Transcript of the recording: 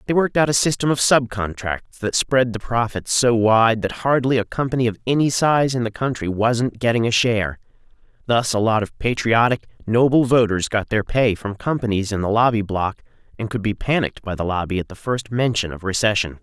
They worked out a system of subcontracts that spread the profits so wide that hardly a company of any size in the country wasn't getting a share. Thus, a lot of patriotic, noble voters got their pay from companies in the lobby block and could be panicked by the lobby at the first mention of recession.